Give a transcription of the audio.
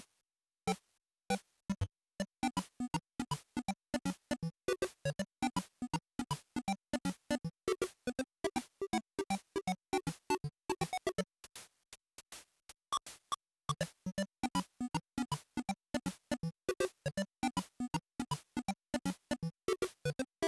(no speech)